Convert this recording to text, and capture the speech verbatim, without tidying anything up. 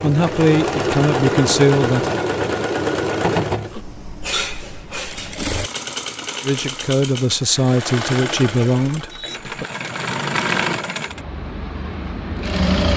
Unhappily, it cannot be concealed that the rigid code of the society to which he belonged